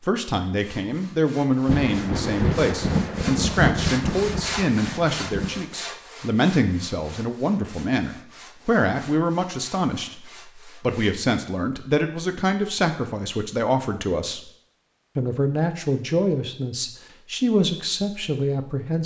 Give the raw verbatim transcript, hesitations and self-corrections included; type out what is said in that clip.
First time they came, their woman remained in the same place, and scratched and tore the skin and flesh of their cheeks, lamenting themselves in a wonderful manner, whereat we were much astonished. But we have since learnt that it was a kind of sacrifice which they offered to us. And of her natural joyousness she was exceptionally apprehensive.